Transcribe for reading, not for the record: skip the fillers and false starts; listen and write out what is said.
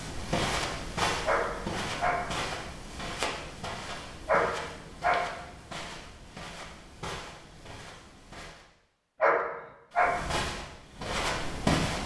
(no speech)